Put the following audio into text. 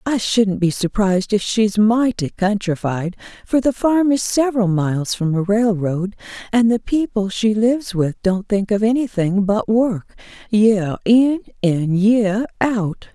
I shouldn't be surprised if she's mighty countrified, for the farm is several miles from a railroad, and the people she lives with don't think of anything but work, year in and year out.